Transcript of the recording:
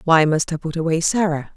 Why must I put away Sarah?